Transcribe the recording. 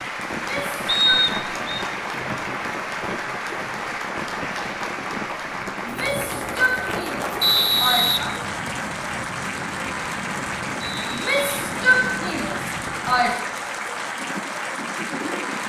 (no speech)